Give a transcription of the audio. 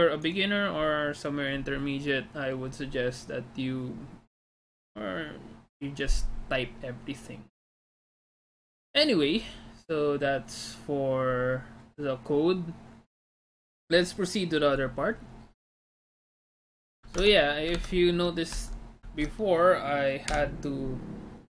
For a beginner or somewhere intermediate, I would suggest that you just type everything. Anyway, so that's for the code. Let's proceed to the other part. So yeah, if you noticed before, I had to